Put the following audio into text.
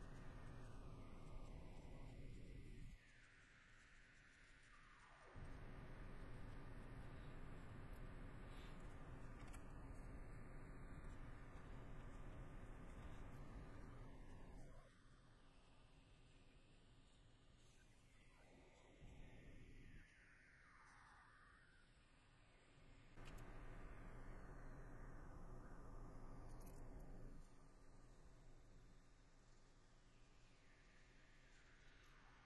(no speech)